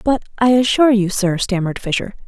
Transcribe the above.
"But I assure you, sir," stammered Fisher,